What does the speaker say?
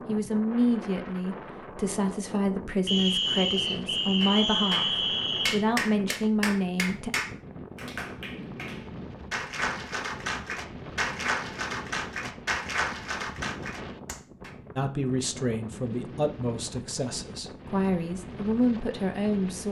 He was immediately to satisfy the prisoner's creditors on my behalf, without mentioning my name to... not be restrained from the utmost excesses. Inquiries, the woman put her own